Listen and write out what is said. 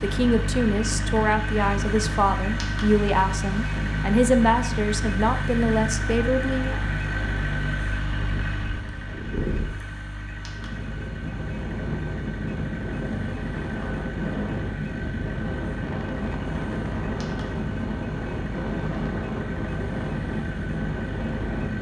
The king of Tunis tore out the eyes of his father, Muley Assem, and his ambassadors have not been the less favorably.